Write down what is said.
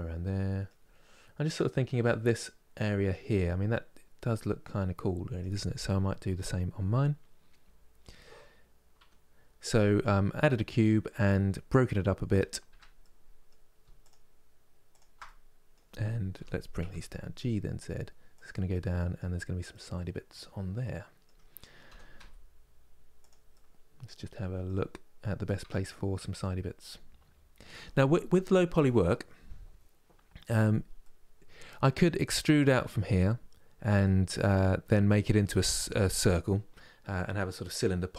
around there. I'm just sort of thinking about this area here. I mean, that does look kind of cool, really, doesn't it? So I might do the same on mine. So added a cube and broken it up a bit. And let's bring these down. G then Z. It's going to go down, and there's going to be some sidey bits on there. Let's just have a look at the best place for some sidey bits. Now with low poly work, I could extrude out from here and then make it into a circle and have a sort of cylinder